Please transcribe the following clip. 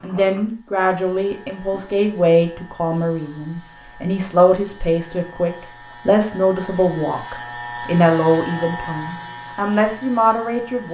And then, gradually, impulse gave way to calmer reason, and he slowed his pace to a quick, less noticeable walk, in a low, even tone. Unless you moderate your